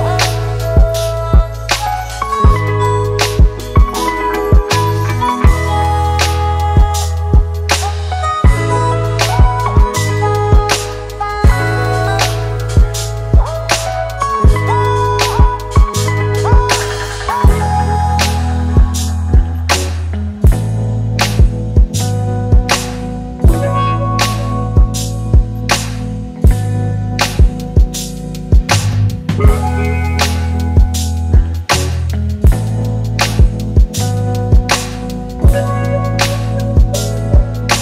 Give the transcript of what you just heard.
(no speech)